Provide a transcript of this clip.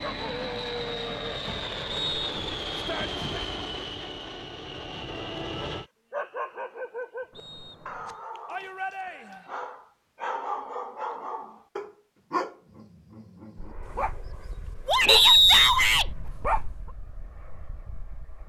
(no speech)